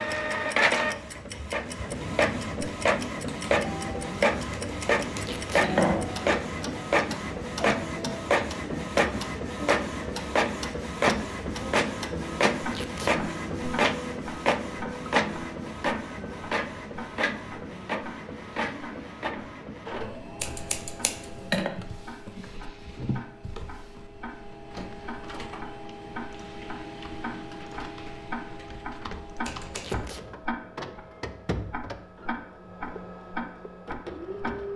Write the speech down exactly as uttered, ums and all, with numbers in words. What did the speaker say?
(no speech)